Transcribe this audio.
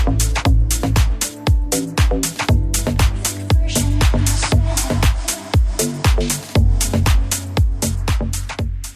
(no speech)